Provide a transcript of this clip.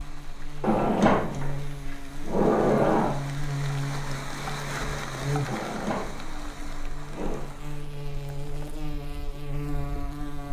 (no speech)